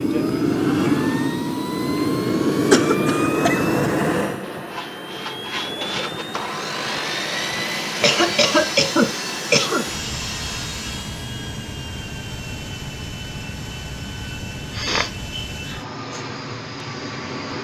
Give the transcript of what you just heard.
(no speech)